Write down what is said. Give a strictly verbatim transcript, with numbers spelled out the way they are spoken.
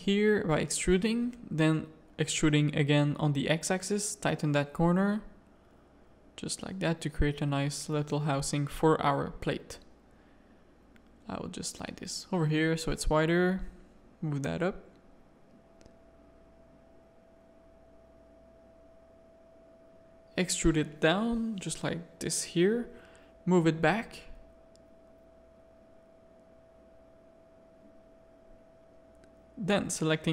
here by extruding, then extruding again on the x-axis, tighten that corner, just like that, to create a nice little housing for our plate. I will just slide this over here so it's wider, move that up. Extrude it down, just like this here, move it back. Then selecting